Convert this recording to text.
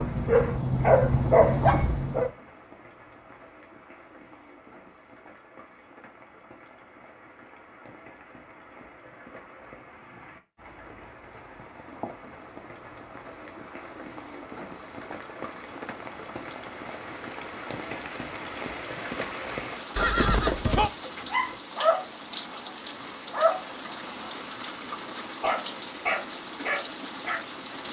(no speech)